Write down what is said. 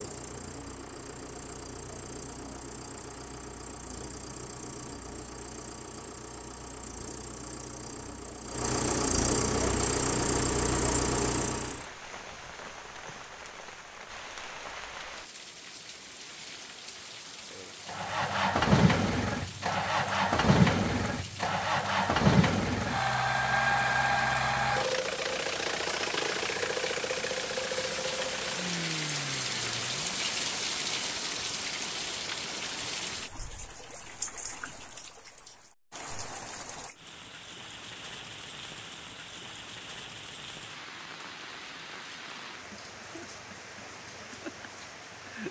(no speech)